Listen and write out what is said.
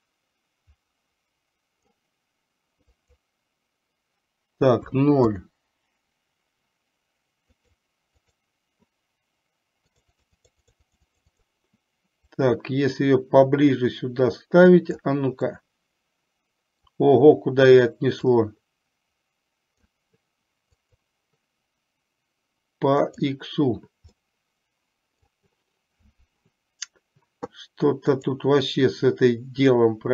Так, 0. Так, если ее поближе сюда ставить, а ну-ка. Ого, куда я отнесло. По иксу. Что-то тут вообще с этой делом